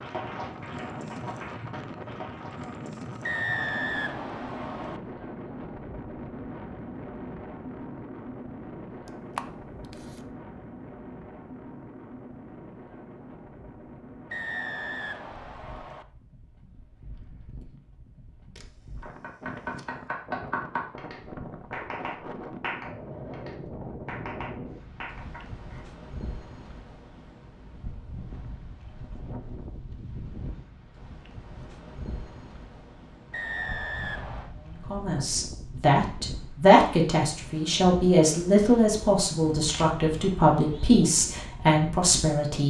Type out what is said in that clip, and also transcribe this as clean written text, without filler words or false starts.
That catastrophe shall be as little as possible destructive to public peace and prosperity.